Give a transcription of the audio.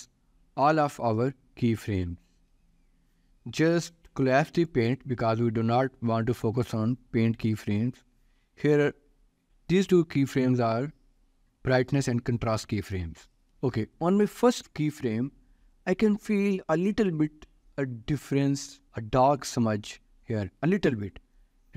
all of our keyframes. Just collapse the paint because we do not want to focus on paint keyframes. Here, these two keyframes are brightness and contrast keyframes. Okay, on my first keyframe, I can feel a little bit a difference, a dark smudge here, a little bit.